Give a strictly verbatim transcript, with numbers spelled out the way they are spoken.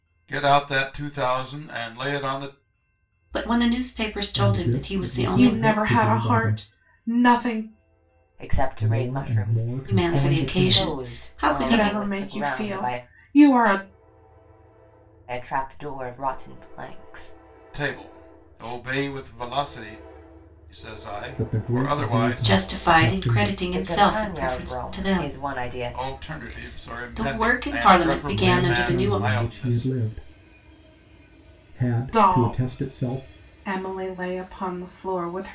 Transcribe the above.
Get out that two thousand and lay it on the... But when the newspapers told him that he was the only... He never had a heart. Nothing. Except to raise mushrooms. Man for the occasion. How could he ever make you feel? You are a... A trap door of rotten planks. Table. Obey with velocity, says I, or otherwise... Justified in crediting himself in preference to them. Is one idea. Alternatives are impending. The work in Parliament began under the new... Had to attest itself. Emily lay upon the floor with